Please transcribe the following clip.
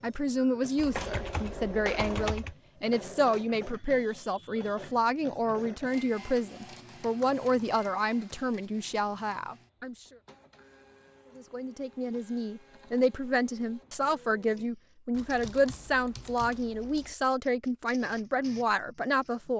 "I presume it was you, sir," he said very angrily, "and if so you may prepare yourself for either a flogging or a return to your prison, for one or the other I am determined you shall have. I'm sure he was going to take me on his knee, then they prevented him. I'll forgive you when you've had a good sound flogging and a week's solitary confinement on bread and water, but not before.